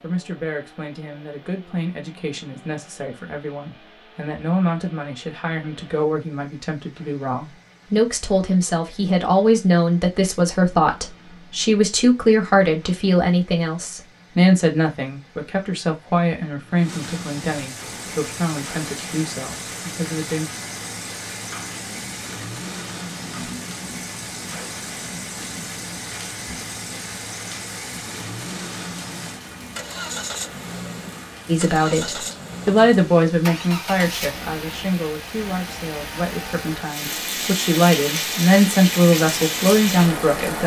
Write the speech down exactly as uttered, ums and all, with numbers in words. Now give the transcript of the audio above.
For Mister Bear explained to him that a good plain education is necessary for everyone, and that no amount of money should hire him to go where he might be tempted to do wrong. Noakes told himself he had always known that this was her thought. She was too clear-hearted to feel anything else. Nan said nothing, but kept herself quiet and refrained from tickling Denny, though strongly tempted to do so, because of the danger. He's about it. Delighted the boys by making a fire ship out of a shingle with two large sails wet with turpentine, which she lighted, and then sent the little vessel floating down the brook at